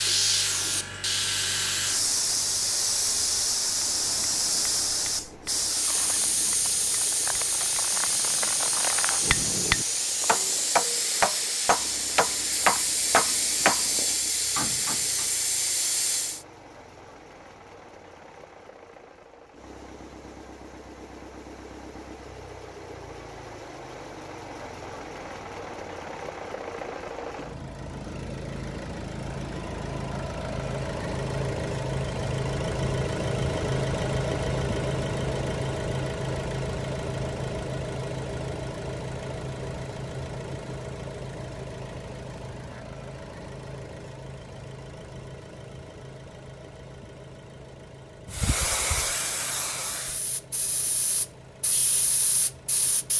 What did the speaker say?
(no speech)